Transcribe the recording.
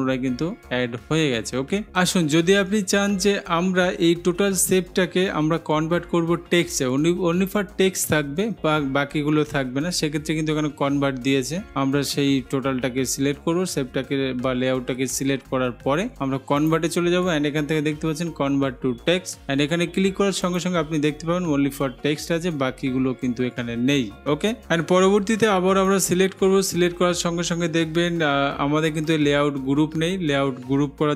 কিন্তু অ্যাড হয়ে গেছে। ওকে, আসুন যদি আপনি চান যে আমরা এই টোটাল শেপটাকে আমরা কনভার্ট করব টেক্সটে, অনলি ফর টেক্সট থাকবে বা বাকিগুলো থাকবে না, সেক্ষেত্রে কিন্তু এখানে কনভার্ট দিয়েছে। আমরা সেই টোটালটাকে সিলেক্ট করবো, শেপটাকে বা লেআউটটাকে সিলেক্ট করার পরে আমরা কনভার্টে চলে যাবো অ্যান্ড এখান থেকে দেখতে পাচ্ছেন কনভার্ট টু টেক্সট অ্যান্ড এখানে ক্লিক করার সঙ্গে সঙ্গে আপনি দেখতে পাবেন অনলি ফর টেক্সট আছে, বাকিগুলো কিন্তু এখানে নেই। ওকে, অ্যান্ড পরবর্তীতে আবার আমরা সিলেক্ট করবো, সিলেক্ট করার সঙ্গে সঙ্গে দেখবেন আমাদের কিন্তু লেআউট গ্রুপ নেই। লেআউট গ্রুপ করার